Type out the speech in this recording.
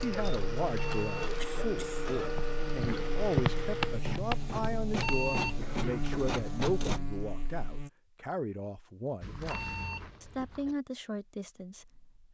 He had a large garage full of boys, and he always kept a sharp eye on the door to make sure that nobody who walked out carried off one crumb. Stopping at a short distance,